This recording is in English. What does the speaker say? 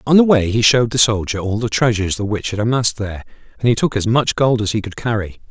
On the way he showed the soldier all the treasures the witch had amassed there, and he took as much gold as he could carry.